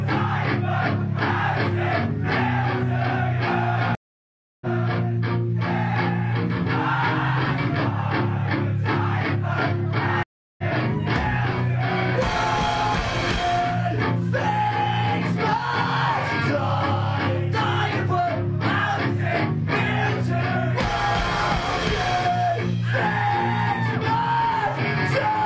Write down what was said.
(no speech)